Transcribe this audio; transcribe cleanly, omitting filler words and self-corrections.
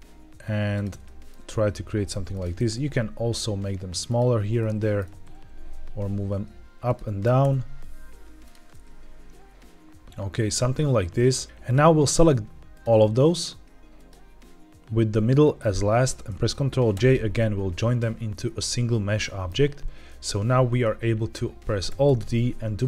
and try to create something like this. You can also make them smaller here and there, or move them up and down. Okay, something like this. And now we'll select all of those with the middle as last and press Ctrl J again. We'll join them into a single mesh object. So now we are able to press Alt D and